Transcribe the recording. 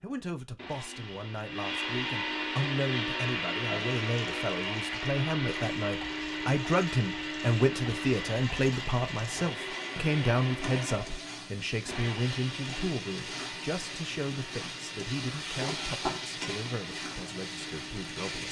I went over to Boston one night last week, and unknown to anybody, I waylaid a fellow who used to play Hamlet that night. I drugged him and went to the theatre and played the part myself. Came down with heads up, and Shakespeare went into the pool room just to show the face that he didn't count tuppence for the verdict as registered through the obelisk.